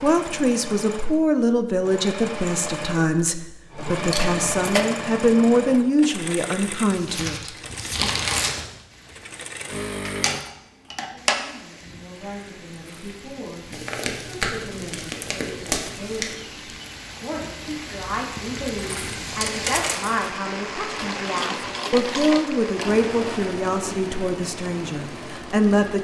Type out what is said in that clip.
Gualtries was a poor little village at the best of times, but the past summer had been more than usually unkind to it. Were filled with a grateful curiosity toward the stranger, and let the